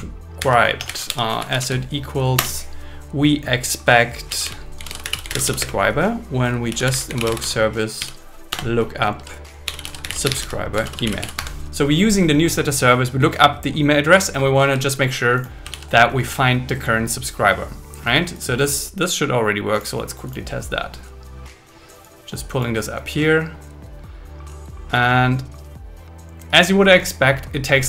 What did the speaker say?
subscribed asset equals we expect the subscriber when we just invoke service lookup subscriber email. So we're using the newsletter service, we look up the email address and we want to just make sure that we find the current subscriber, right? So this should already work, so let's quickly test that. Just pulling this up here. And as you would expect, it takes